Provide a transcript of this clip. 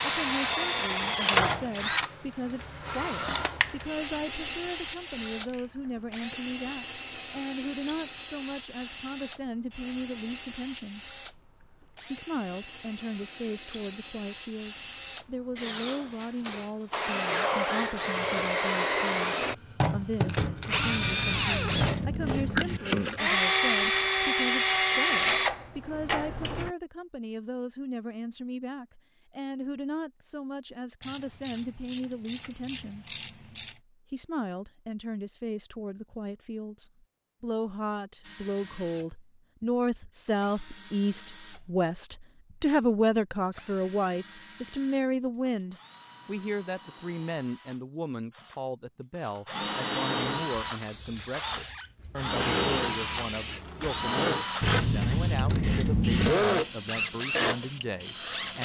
prefer her simply, as I said, because it's quiet, because I prefer the company of those who never answer me back, and who do not so much as condescend to pay me the least attention. He smiled and turned his face toward the quiet field. There was a low, rotting wall of stone in opposite to that great field. On this, the stranger said, I come here simply, as I said, because it's quiet, because I prefer the company of those who never answer me back, and who do not so much as condescend to pay me the least attention. He smiled and turned his face toward the quiet fields. Blow hot, blow cold, north, south, east, west. To have a weathercock for a wife is to marry the wind. We hear that the 3 men and the woman called at the bell had gone to the moor and had some breakfast. Turned out the story was one of willful murder. Then I went out into the big light of that brief London day,